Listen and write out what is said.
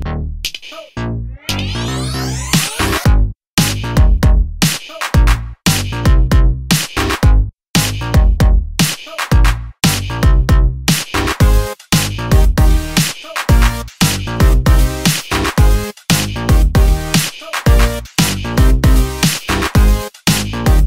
(no speech)